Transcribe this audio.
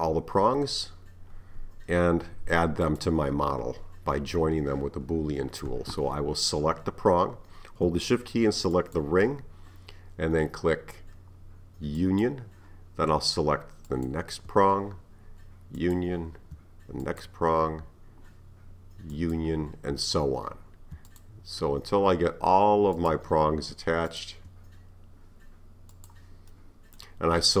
all the prongs and add them to my model by joining them with the Boolean tool. So I will select the prong, hold the Shift key and select the ring, and then click union. Then I'll select the next prong, union, the next prong, union, and so on. So until I get all of my prongs attached, and I select